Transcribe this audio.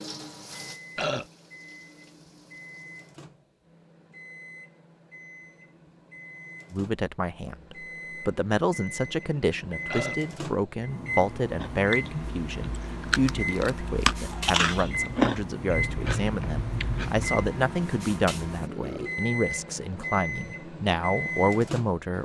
Move it at my hand. But the metal's in such a condition of twisted, broken, faulted, and buried confusion due to the earthquake that, having run some hundreds of yards to examine them, I saw that nothing could be done in that way. Any risks in climbing, now, or with the motor,